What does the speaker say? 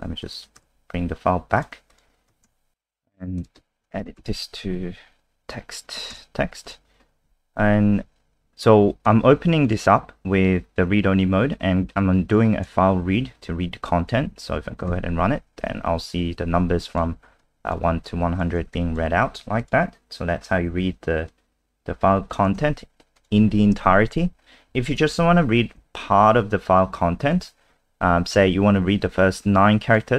Let me just bring the file back and edit this to text. And so I'm opening this up with the read-only mode, and I'm doing a file read to read the content. So if I go ahead and run it, then I'll see the numbers from 1 to 100 being read out like that. So that's how you read the file content in the entirety. If you just want to read part of the file content, say you want to read the first 9 characters,